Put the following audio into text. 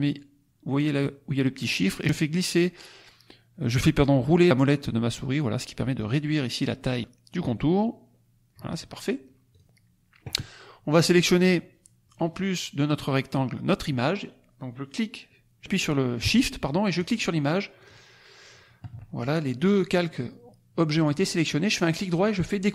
Mais vous voyez là où il y a le petit chiffre, et je fais rouler la molette de ma souris, voilà, ce qui permet de réduire ici la taille du contour. Voilà, c'est parfait. On va sélectionner, en plus de notre rectangle, notre image. Donc j'appuie sur le Shift, et je clique sur l'image. Voilà, les deux calques objets ont été sélectionnés. Je fais un clic droit et je fais découper.